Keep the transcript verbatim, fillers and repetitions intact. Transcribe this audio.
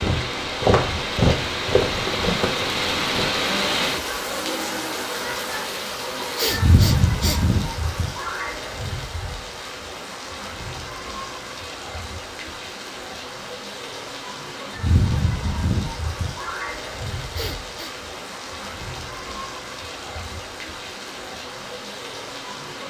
(no speech)